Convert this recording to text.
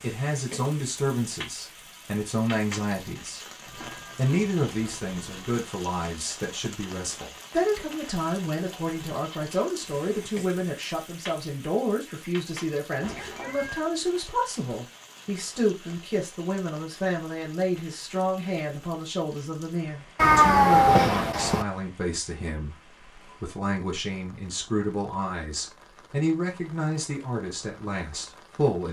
it has its own disturbances and its own anxieties. And neither of these things are good for lives that should be restful. Then had come the time when, according to Arkwright's own story, the two women had shut themselves indoors, refused to see their friends, and left town as soon as possible. He stooped and kissed the women of his family and laid his strong hand upon the shoulders of the mere. Turned the dark, smiling face to him, with languishing, inscrutable eyes, and he recognized the artist at last, full